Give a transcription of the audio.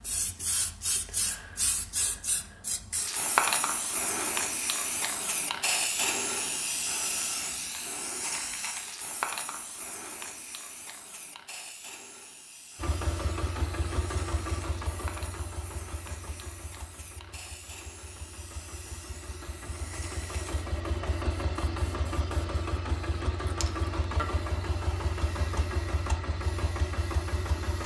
(no speech)